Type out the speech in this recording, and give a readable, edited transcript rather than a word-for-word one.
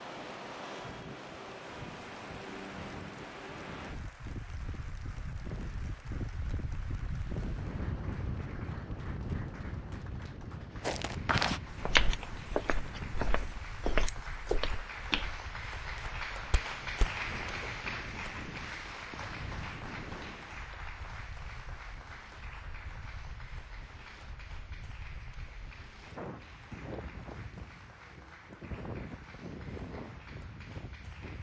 (no speech)